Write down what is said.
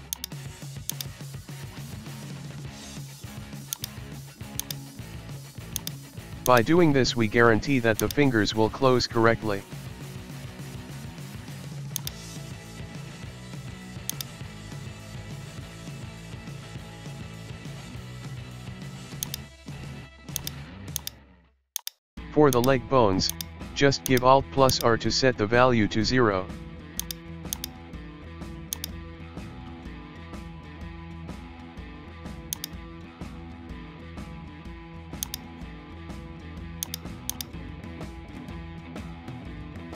By doing this, we guarantee that the fingers will close correctly. For the leg bones, just give Alt+R to set the value to 0.